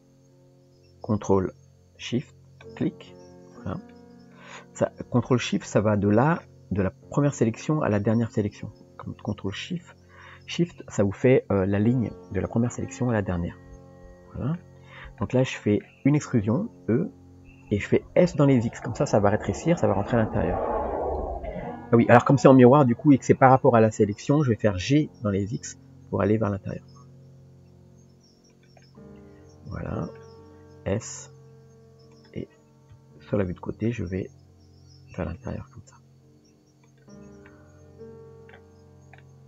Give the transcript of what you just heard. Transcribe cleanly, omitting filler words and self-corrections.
CTRL SHIFT, clic. Voilà. CTRL SHIFT, ça va de là, de la première sélection à la dernière sélection. Comme CTRL SHIFT, ça vous fait la ligne de la première sélection à la dernière. Voilà. Donc là, je fais une extrusion, E, et je fais S dans les X. Comme ça, ça va rétrécir, ça va rentrer à l'intérieur. Ah oui, alors comme c'est en miroir, du coup, et que c'est par rapport à la sélection, je vais faire G dans les X pour aller vers l'intérieur. Voilà. S. Et sur la vue de côté, je vais vers l'intérieur comme ça.